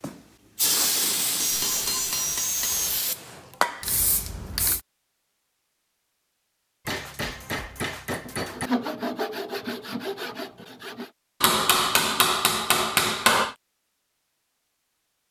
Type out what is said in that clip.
(no speech)